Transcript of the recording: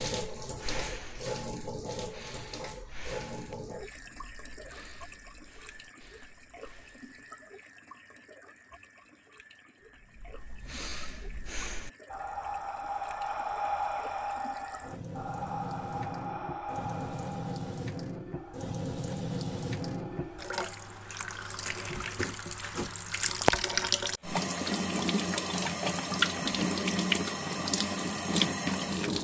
(no speech)